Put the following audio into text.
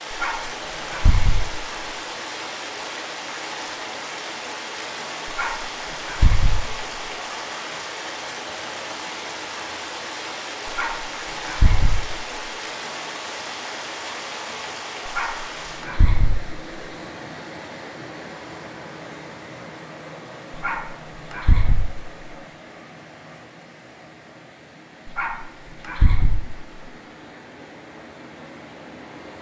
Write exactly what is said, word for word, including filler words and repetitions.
(no speech)